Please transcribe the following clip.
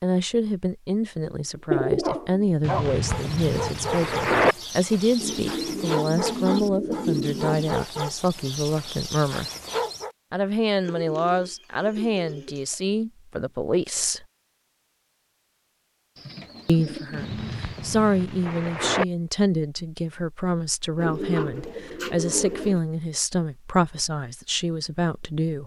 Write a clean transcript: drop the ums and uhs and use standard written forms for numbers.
and I should have been infinitely surprised if any other voice than his had spoken. As he did speak, the last grumble of the thunder died out in a sulky, reluctant murmur. "Out of hand, Moneylaws, out of hand, do you see? For the police." For her. Sorry even if she intended to give her promise to Ralph Hammond, as a sick feeling in his stomach prophesied that she was about to do.